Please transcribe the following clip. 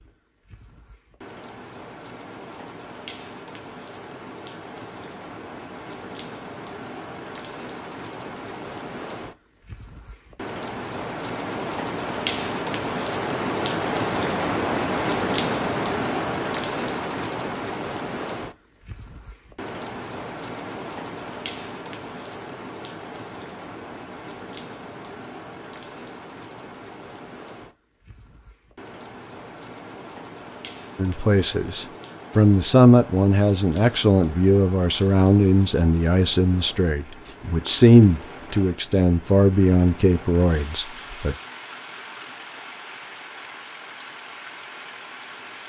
In places. From the summit, one has an excellent view of our surroundings and the ice in the strait, which seem to extend far beyond Cape Royds, but